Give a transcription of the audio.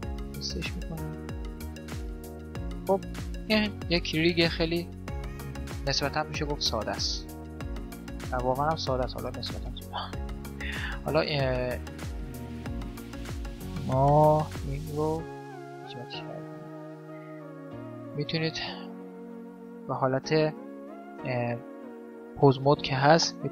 حسش میکنیم. خب یک ریگ خیلی نسبتا میشه گفت ساده است و واقعا هم ساده است. حالا نسبتا حالا ما این رو ایجاد کردیم. میتونید به حالت پوز مود که هست